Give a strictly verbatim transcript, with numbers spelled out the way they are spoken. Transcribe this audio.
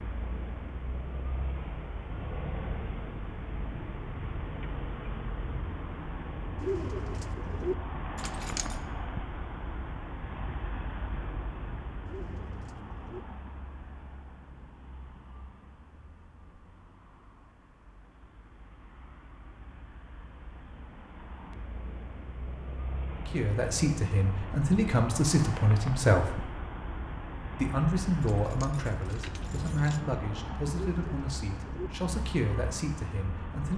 Secure that seat to him until he comes to sit upon it himself. The unwritten law among travellers that a man's luggage deposited upon the seat shall secure that seat to him until